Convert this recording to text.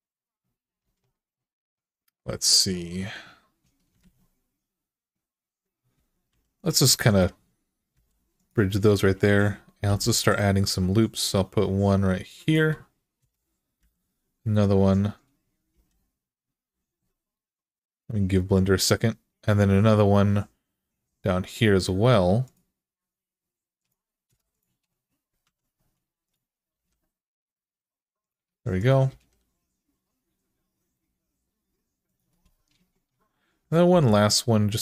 Let's see. Let's just kind of bridge those right there. And let's just start adding some loops. So I'll put one right here. Another one. Let me give Blender a second. And then another one down here as well. There we go. And then one last one just